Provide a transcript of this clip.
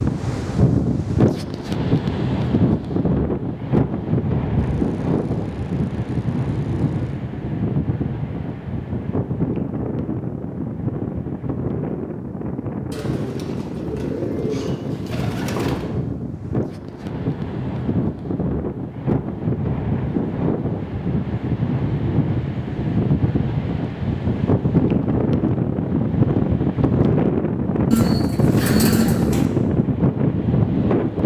(no speech)